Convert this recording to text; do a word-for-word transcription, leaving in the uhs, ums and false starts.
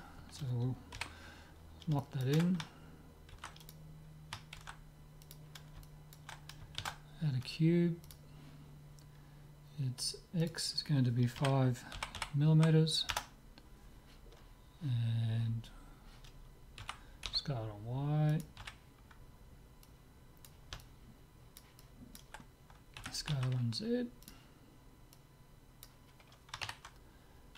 So we'll knock that in. Add a cube. Its X is going to be five millimeters, and scale it on Y, scale on Z,